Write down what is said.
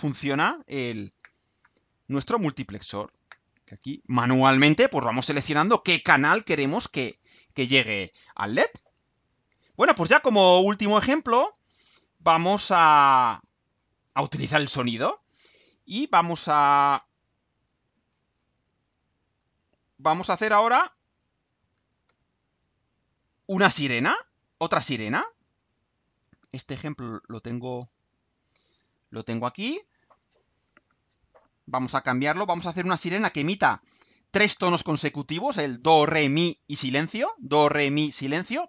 funciona nuestro multiplexor. Que aquí manualmente pues vamos seleccionando qué canal queremos que llegue al LED. Bueno, pues ya como último ejemplo vamos a utilizar el sonido y vamos a hacer ahora una sirena, otra sirena. Este ejemplo lo tengo aquí. Vamos a cambiarlo, vamos a hacer una sirena que emita 3 tonos consecutivos, el do, re, mi y silencio, do, re, mi, silencio.